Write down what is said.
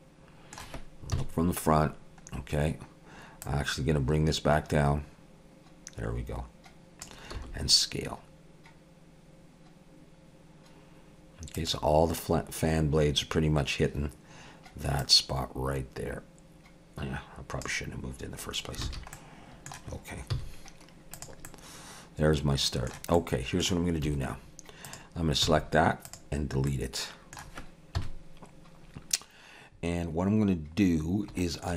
Look from the front. Okay. I'm actually going to bring this back down. There we go. And scale. Okay, so all the fan blades are pretty much hitting that spot right there. Yeah, I probably shouldn't have moved in the first place. Okay. There's my start. Okay, here's what I'm going to do now. I'm going to select that and delete it. And what I'm going to do is